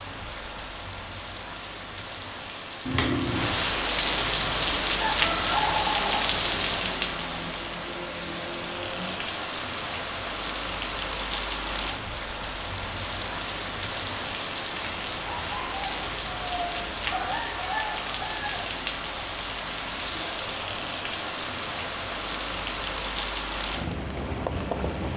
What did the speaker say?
(no speech)